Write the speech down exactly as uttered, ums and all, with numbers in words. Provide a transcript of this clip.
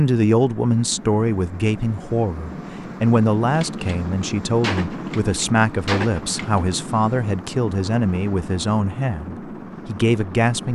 to the old woman's story with gaping horror, and when the last came and she told him, with a smack of her lips, how his father had killed his enemy with his own hand, he gave a gasping